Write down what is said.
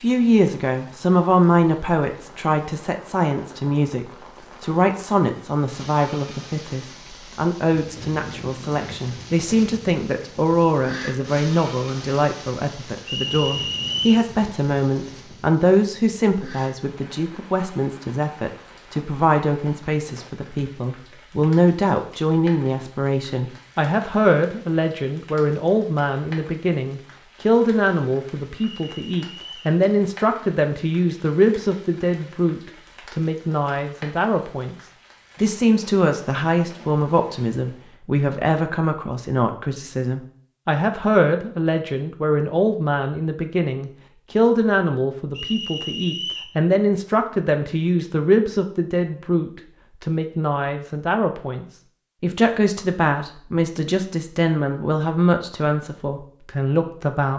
few years ago, some of our minor poets tried to set science to music, to write sonnets on the survival of the fittest, and odes to natural selection. They seem to think that aurora is a very novel and delightful epithet for the dawn. He has better moments, and those who sympathise with the Duke of Westminster's effort to provide open spaces for the people will no doubt join in the aspiration. I have heard a legend where an old man in the beginning killed an animal for the people to eat, and then instructed them to use the ribs of the dead brute to make knives and arrow points. This seems to us the highest form of optimism we have ever come across in art criticism. I have heard a legend where an old man in the beginning killed an animal for the people to eat, and then instructed them to use the ribs of the dead brute to make knives and arrow points. If Jack goes to the bad, Mr. Justice Denman will have much to answer for. Can look about.